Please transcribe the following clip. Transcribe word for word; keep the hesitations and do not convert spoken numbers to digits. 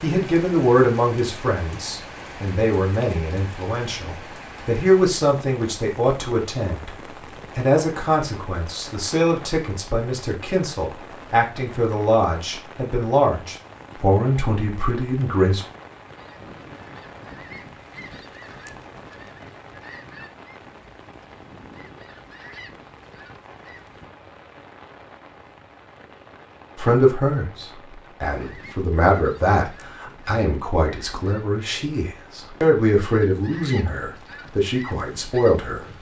He had given the word among his friends, and they were many and influential, that here was something which they ought to attend, and as a consequence the sale of tickets by Mister Kinsale, acting for the lodge, had been large. Four and twenty pretty and graceful friend of hers, and for the matter of that, I am quite as clever as she is. Terribly afraid of losing her, that she quite spoiled her.